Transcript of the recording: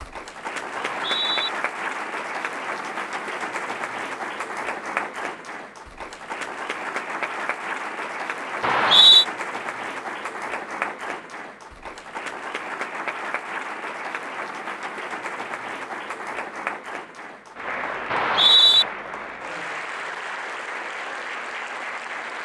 (no speech)